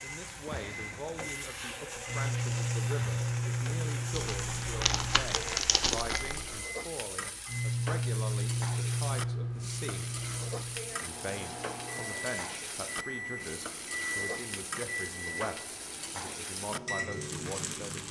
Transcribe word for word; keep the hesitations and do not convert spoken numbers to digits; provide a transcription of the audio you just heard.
In this way, the volume of the upper branches of the river is nearly doubled during the day, rising and falling as regularly as the tides of the sea. In vain. On the bench sat three judges who had been with Jeffreys in the West, and it was remarked by those who watched their